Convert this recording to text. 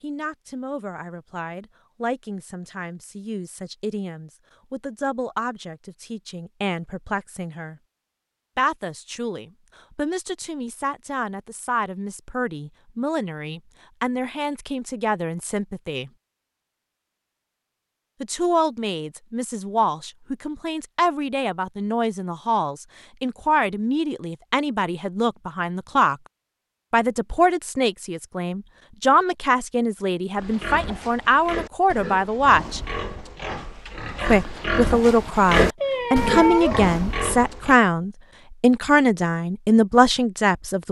"He knocked him over," I replied, liking sometimes to use such idioms, with the double object of teaching and perplexing her. Bathos, truly. But Mr. Toomey sat down at the side of Miss Purdy, millinery, and their hands came together in sympathy. The two old maids, Mrs. Walsh, who complained every day about the noise in the halls, inquired immediately if anybody had looked behind the clock. "By the deported snakes," he exclaimed, "John McCaskey and his lady have been fighting for an hour and a quarter by the watch." Quick, with a little cry, and coming again, sat crowned, incarnadine, in the blushing depths of the